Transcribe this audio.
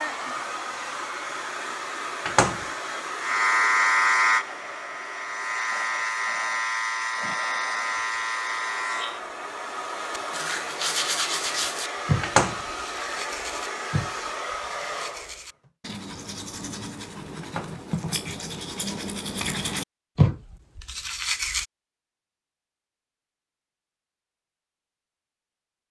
(no speech)